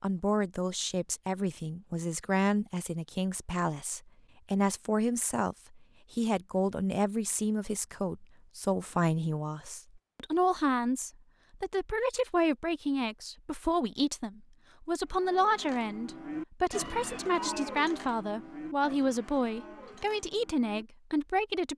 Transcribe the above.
On board those ships everything was as grand as in a king's palace, and as for himself, he had gold on every seam of his coat, so fine he was. On all hands, that the primitive way of breaking eggs, before we eat them, was upon the larger end, but his present Majesty's grandfather, while he was a boy, going to eat an egg and break it into